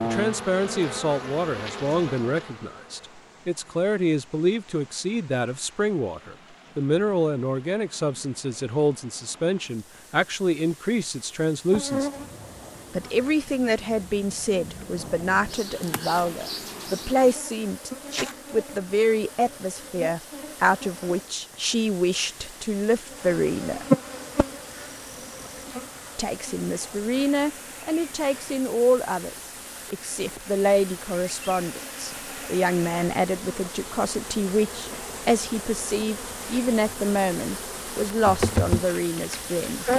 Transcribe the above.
The transparency of salt water has long been recognized. Its clarity is believed to exceed that of spring water. The mineral and organic substances it holds in suspension actually increase its translucency. But everything that had been said was benighted and vulgar. The place seemed thick with the very atmosphere out of which she wished to lift Verena. Takes in Miss Verena, and it takes in all others, except the lady correspondents, the young man added with a jocosity which, as he perceived even at the moment, was lost on Verena's friend.